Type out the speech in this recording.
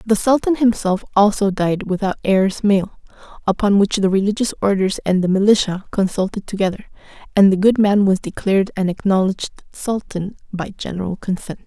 The Sultan himself also died without heirs male, upon which the religious orders and the militia consulted together, and the good man was declared an acknowledged Sultan by general consent.